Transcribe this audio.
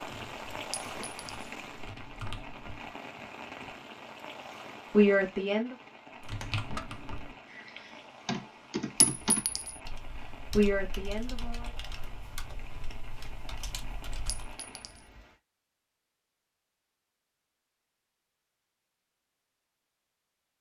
We are at the end. We are at the end of our...